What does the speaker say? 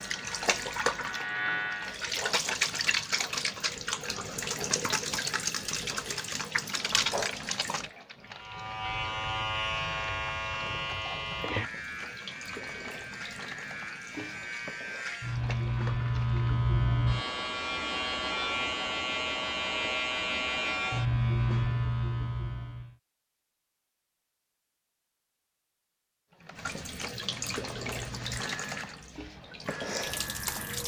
(no speech)